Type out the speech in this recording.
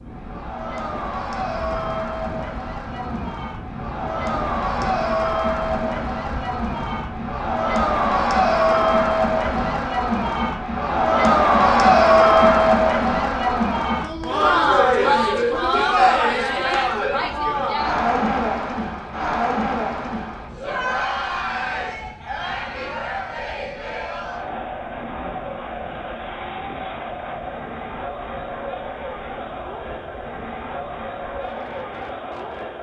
(no speech)